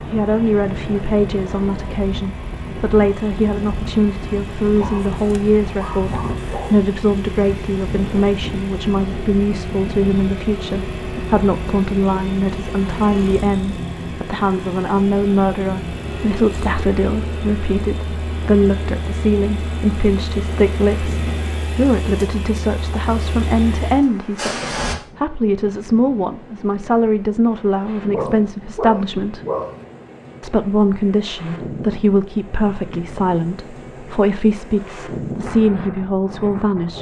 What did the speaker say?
He had only read a few pages on that occasion, but later he had an opportunity of perusing the whole year's record, and had absorbed a great deal of information which might have been useful to him in the future, had not Thornton Lyne met his untimely end at the hands of an unknown murderer. "Little daffodil," he repeated, then looked at the ceiling, and pinched his thick lips. "You're at liberty to search the house from end to end," he said. "Happily it is a small one, as my salary does not allow of an expensive establishment. It's but one condition, that he will keep perfectly silent, for if he speaks, the scene he beholds will vanish,